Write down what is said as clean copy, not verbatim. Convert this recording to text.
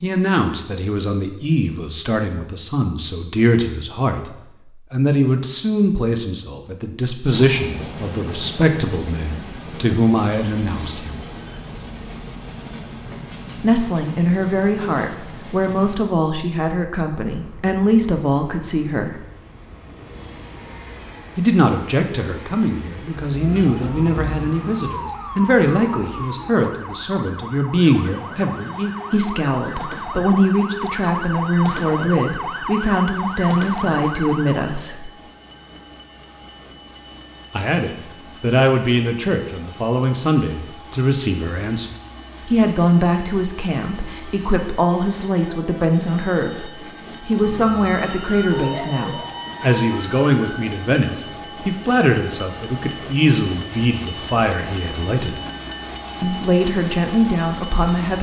He announced that he was on the eve of starting with the son so dear to his heart, and that he would soon place himself at the disposition of the respectable man to whom I had announced him. Nestling in her very heart, where most of all she had her company, and least of all could see her. He did not object to her coming here, because he knew that we never had any visitors, and very likely he was heard through the servant of your being here every week. He scowled, but when he reached the trap in the room for a grid, we found him standing aside to admit us. I added that I would be in the church on the following Sunday to receive her answer. He had gone back to his camp, equipped all his lights with the Benson curve. He was somewhere at the crater base now. As he was going with me to Venice, he flattered himself that he could easily feed the fire he had lighted. Laid her gently down upon the heather